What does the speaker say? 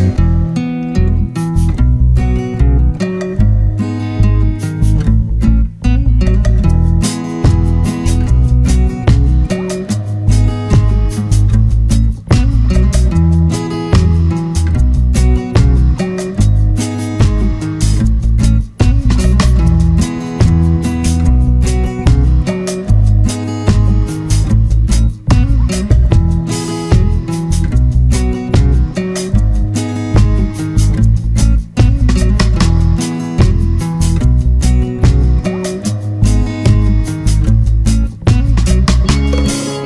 (no speech)